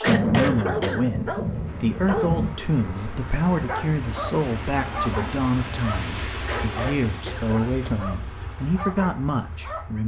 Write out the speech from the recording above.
and moon are the wind. The earth-old tomb with the power to carry the soul back to the dawn of time. The years fell away from him, and he forgot much.